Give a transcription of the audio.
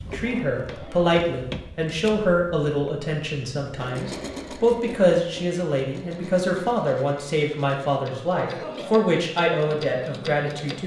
Treat her politely and show her a little attention sometimes, both because she is a lady and because her father once saved my father's life, for which I owe a debt of gratitude to